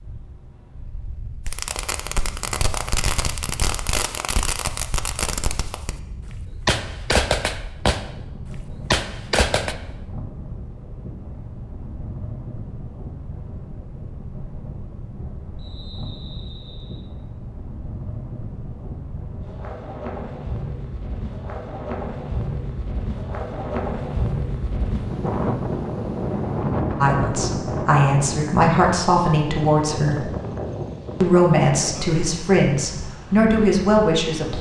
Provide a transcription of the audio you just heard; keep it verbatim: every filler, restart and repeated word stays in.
Silence, I answered, my heart softening towards her. No romance to his friends, nor do his well-wishers apply.